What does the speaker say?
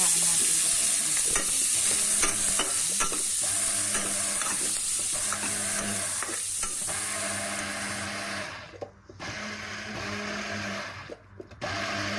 (no speech)